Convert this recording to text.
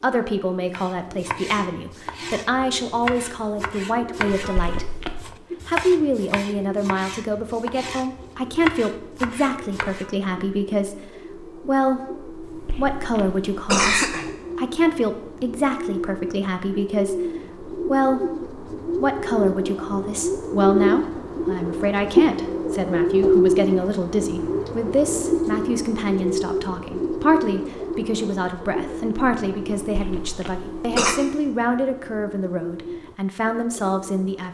Other people may call that place the Avenue, but I shall always call it the White Way of Delight. Have we really only another mile to go before we get home? I can't feel exactly perfectly happy because, well, what color would you call us? I can't feel exactly perfectly happy because, well, what color would you call this? Well now, I'm afraid I can't, said Matthew, who was getting a little dizzy. With this, Matthew's companion stopped talking, partly because she was out of breath, and partly because they had reached the buggy. They had simply rounded a curve in the road and found themselves in the avenue.